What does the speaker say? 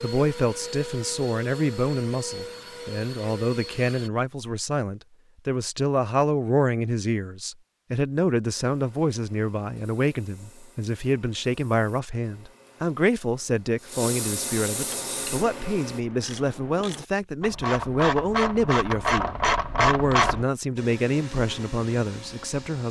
The boy felt stiff and sore in every bone and muscle, and, although the cannon and rifles were silent, there was still a hollow roaring in his ears. It had noted the sound of voices nearby and awakened him, as if he had been shaken by a rough hand. "I'm grateful," said Dick, falling into the spirit of it. "But what pains me, Mrs. Leffingwell, is the fact that Mr. Leffingwell will only nibble at your food." Her words did not seem to make any impression upon the others, except her husband.